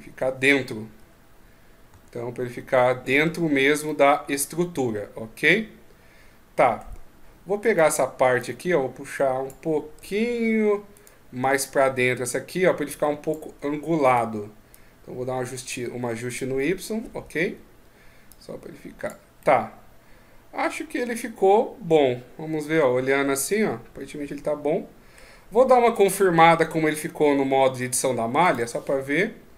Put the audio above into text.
Ficar dentro. Então, para ele ficar dentro mesmo da estrutura, ok? Tá. Vou pegar essa parte aqui, ó, vou puxar um pouquinho mais para dentro essa aqui, ó, para ele ficar um pouco angulado. Então, vou dar um ajuste no Y, ok? Só para ele ficar. Tá. Acho que ele ficou bom. Vamos ver, ó, olhando assim, ó, aparentemente ele tá bom. Vou dar uma confirmada como ele ficou no modo de edição da malha, só para ver.